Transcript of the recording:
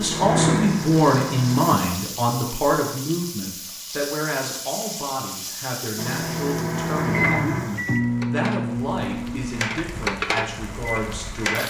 must also be borne in mind on the part of movement that whereas all bodies have their natural determinate movement, that of light is indifferent as regards direction.